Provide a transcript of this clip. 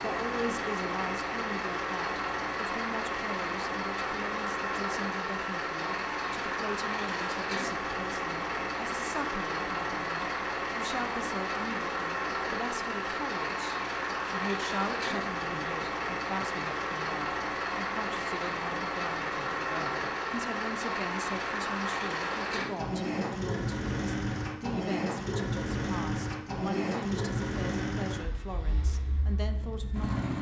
There always is a large penny black bag, with one that close and which belongs the dressing indefinitely to the greater man to be sick person. As to supper, replied Emily, you shall be served immediately; but as for the carriage She heard Charlotte shutting the windows and fastening up the blind, unconscious of any one who might enter the garden. Had once again set foot on shore, he forgot, not all at once, the events which had just passed, while he finished his affairs of pleasure at Florence, and then thought of nothing